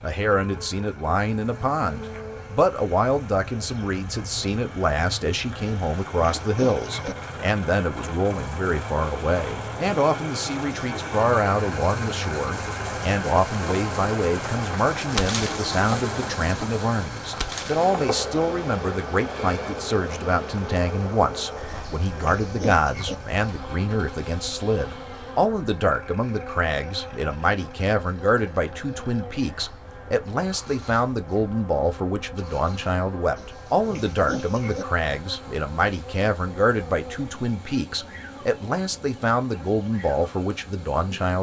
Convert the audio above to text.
A heron had seen it lying in a pond, but a wild duck in some reeds had seen it last as she came home across the hills, and then it was rolling very far away. And often the sea retreats far out along the shore, and often wave by wave comes marching in with the sound of the tramping of armies, that all may still remember the great fight that surged about Tintaggon once, when he guarded the gods and the green earth against Slid. All in the dark among the crags, in a mighty cavern guarded by 2 twin peaks, at last they found the golden ball for which the Dawnchild wept. All in the dark among the crags, in a mighty cavern guarded by 2 twin peaks, at last they found the golden ball for which the Dawnchild